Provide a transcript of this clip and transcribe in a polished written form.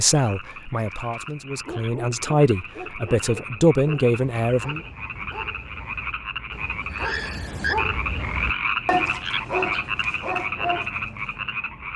cell. My apartment was clean and tidy. A bit of dubbing gave an air of...